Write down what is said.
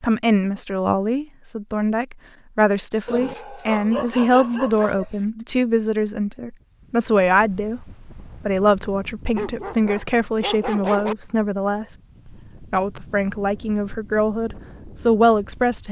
"Come in, Mr. Lawley," said Thorndyke, rather stiffly, and, as he held the door open, the two visitors entered. "That's the way I'd do." But he loved to watch her pink tipped fingers carefully shaping the loaves, nevertheless, not with the frank liking of her girlhood, so well expressed to